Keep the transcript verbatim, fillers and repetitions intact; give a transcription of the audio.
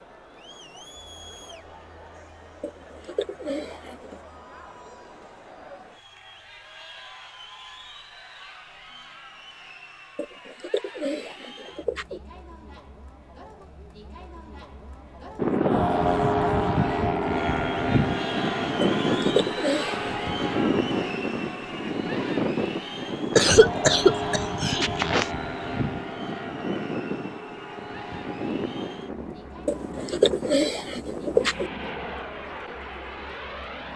(no speech)